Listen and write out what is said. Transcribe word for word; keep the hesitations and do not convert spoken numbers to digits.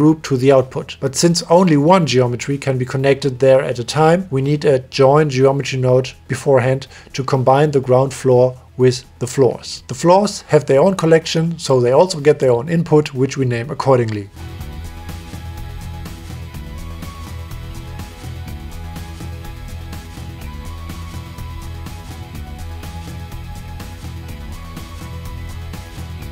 route to the output. But since only one geometry can be connected there at a time, we need a join geometry node beforehand to combine the ground floor with the floors. The floors have their own collection, so they also get their own input, which we name accordingly.